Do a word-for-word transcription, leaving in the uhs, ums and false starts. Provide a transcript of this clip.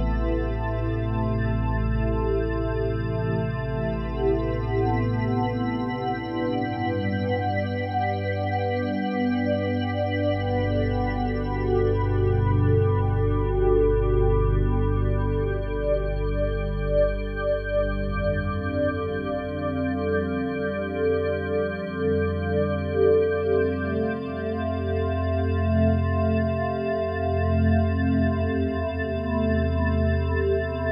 (no speech)